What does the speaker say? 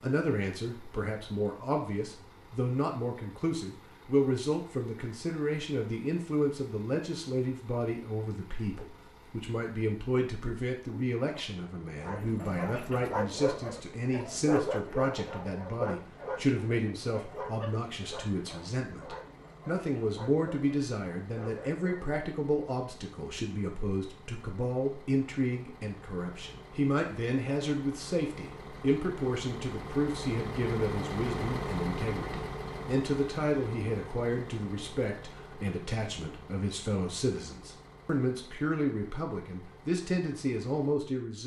Another answer, perhaps more obvious, though not more conclusive, will result from the consideration of the influence of the legislative body over the people, which might be employed to prevent the re-election of a man who, by an upright resistance to any sinister project of that body, should have made himself obnoxious to its resentment. Nothing was more to be desired than that every practicable obstacle should be opposed to cabal, intrigue, and corruption. He might then hazard with safety, in proportion to the proofs he had given of his wisdom and integrity, and to the title he had acquired to the respect and attachment of his fellow citizens. Governments purely republican, this tendency is almost irresistible.